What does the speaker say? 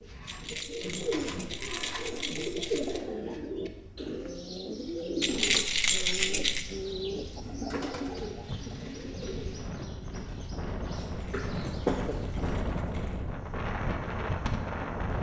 (no speech)